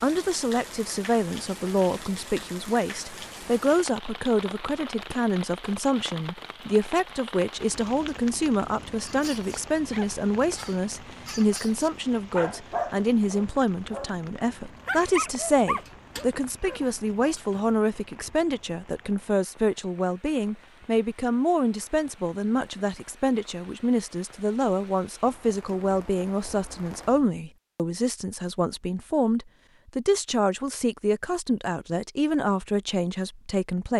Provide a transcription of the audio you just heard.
Under the selective surveillance of the law of conspicuous waste, there grows up a code of accredited canons of consumption, the effect of which is to hold the consumer up to a standard of expensiveness and wastefulness in his consumption of goods and in his employment of time and effort. That is to say, the conspicuously wasteful honorific expenditure that confers spiritual well-being may become more indispensable than much of that expenditure which ministers to the lower wants of physical well-being or sustenance only. Though resistance has once been formed, the discharge will seek the accustomed outlet even after a change has taken place.